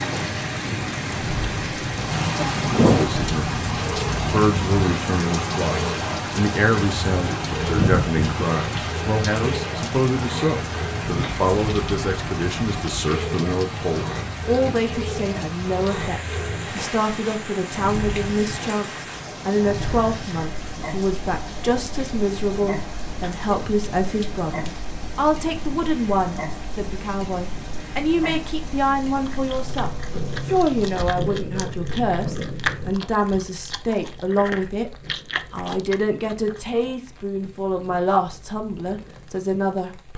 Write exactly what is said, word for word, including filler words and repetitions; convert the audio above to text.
Birds will return in flight. In the air resounded their deafening cries. Well, Hatteras, suppose it is so. Does it follow that this expedition is to search for the North Pole? All they could say had no effect. He started off with a talmud of mischance, and in the twelfth month he was back just as miserable and helpless as his brother. "I'll take the wooden one," said the cowboy, "and you may keep the iron one for yourself. Sure you know I wouldn't have your curse, and Dama's estate along with it." "I didn't get a tayspoonful of my last tumbler," says another.